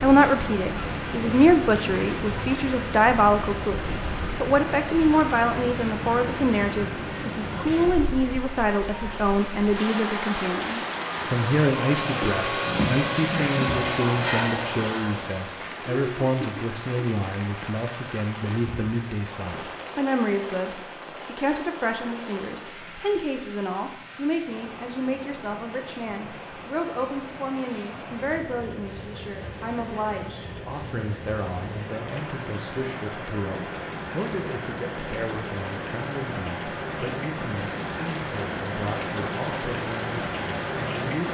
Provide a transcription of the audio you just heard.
I will not repeat it. It is mere butchery with features of diabolical cruelty. But what affected me more violently than the horrors of the narrative was his cool and easy recital of his own and the deeds of his companion. From here an icy breath, unceasingly ripple from the chill recess, ever forms a blistering line which melts again beneath the midday sun. My memory is good. He counted afresh on his fingers. 10 cases in all. You make me, as you made yourself, a rich man. The world opens before me anew, and very brilliantly, to be sure. I am obliged. Offerings thereon have been entered by Sir Stewart Tyrrel. Nor did they forget to bear with him the trembling deed, but Euphemia seized her and brought her all pleasure and virtue, and she used